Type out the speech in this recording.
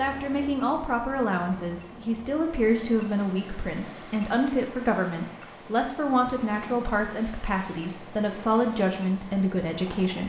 After making all proper allowances, he still appears to have been a weak prince, and unfit for government, less for want of natural parts and capacity than of solid judgment and a good education.